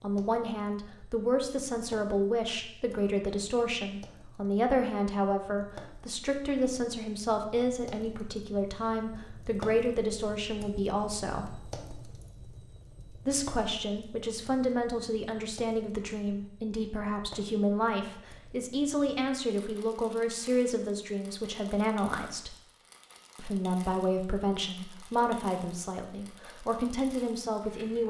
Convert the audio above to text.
On the one hand, the worse the censorable wish, the greater the distortion. On the other hand, however, the stricter the censor himself is at any particular time, the greater the distortion will be also. This question, which is fundamental to the understanding of the dream, indeed perhaps to human life, is easily answered if we look over a series of those dreams which have been analyzed. From them, by way of prevention, modified them slightly, or contented himself with innuendo